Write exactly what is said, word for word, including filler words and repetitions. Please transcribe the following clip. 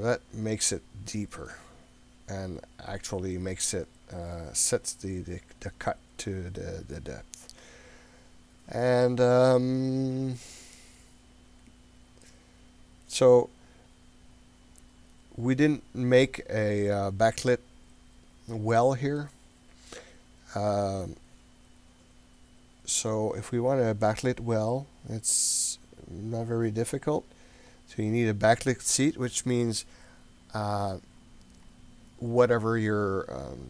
That makes it deeper and actually makes it uh, sets the, the, the cut to the, the depth. And um, so we didn't make a uh, backlit well here. Um, so if we want a backlit well, it's not very difficult. So you need a backlit seat, which means uh, whatever your um,